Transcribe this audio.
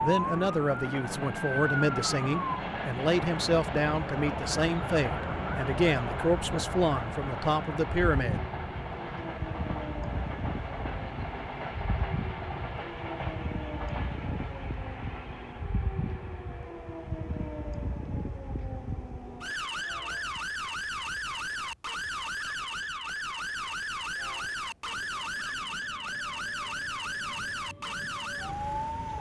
Then another of the youths went forward amid the singing and laid himself down to meet the same fate, and again the corpse was flung from the top of the pyramid.